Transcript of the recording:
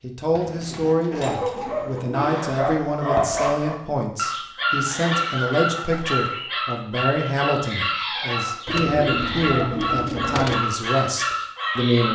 He told his story well, with an eye to every one of its salient points. He sent an alleged picture of Barry Hamilton as he had appeared at the time of his arrest.